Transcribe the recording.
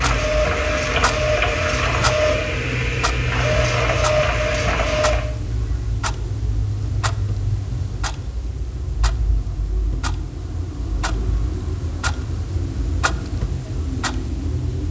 (no speech)